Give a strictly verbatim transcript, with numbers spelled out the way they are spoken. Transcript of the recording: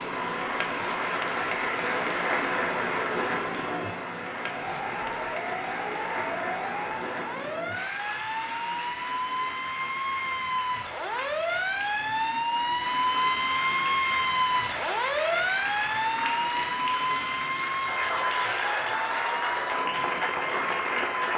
(no speech)